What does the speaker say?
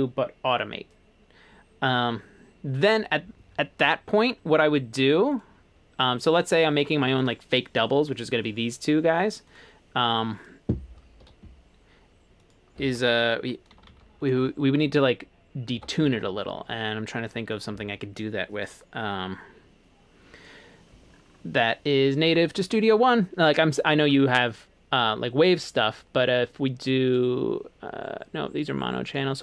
but automate. Then at that point, what I would do, so let's say I'm making my own like fake doubles, which is going to be these two guys, we would need to like detune it a little, and I'm trying to think of something I could do that with. That is native to Studio One. Like I know you have like wave stuff, but if we do no, these are mono channels.